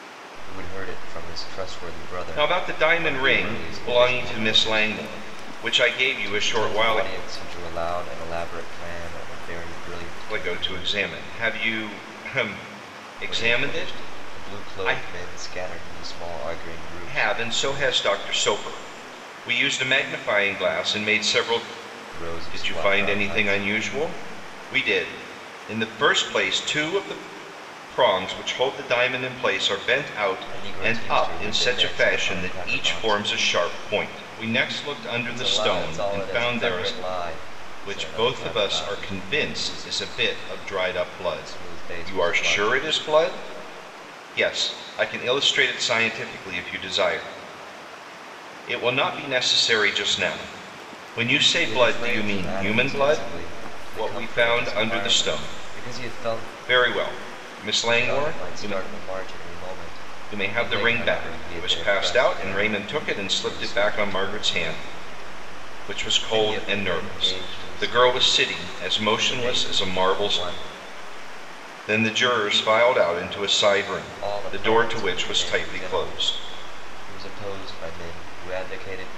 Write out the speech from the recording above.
who had heard it from his trustworthy brother. Now about the diamond ring belonging to Miss Langdon, which I gave you a short while ago. It seemed to allow an elaborate plan of a very brilliant... I go to examine. Have you, examined it? The blue-clothed men scattered in the small arguing group. Have, and so has Dr. Soper. We used a magnifying glass and made several... Did you find anything unusual? We did. In the first place, 2 of the prongs which hold the diamond in place are bent out and up in such a fashion that each forms a sharp point. We next looked under the stone and found there is, which both of us are convinced is a bit of dried up blood. You are sure it is blood? Yes, I can illustrate it scientifically if you desire. It will not be necessary just now. When you say blood, do you mean human blood? What we found under the stone. Very well. Miss Langmore, you may have the ring back. It was passed out, and Raymond took it and slipped it back on Margaret's hand, which was cold and nervous. The girl was sitting as motionless as a marble slab. Then the jurors filed out into a side room, the door to which was tightly closed. He was opposed by men who advocated